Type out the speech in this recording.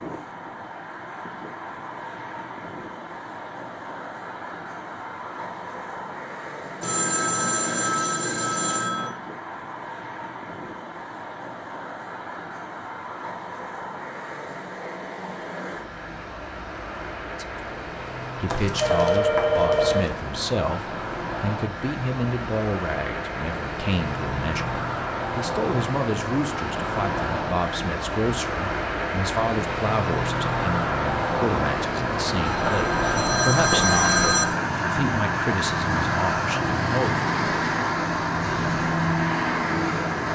He pitched Charles Bob Smith himself, and could beat him into ball rags whenever it came to a measure. He stole his mother's roosters to fight them at Bob Smith's grocery, and his father's plow horses to enter quarter matches at the same place. Perhaps not, but I think my criticism is harsh and unhealthy.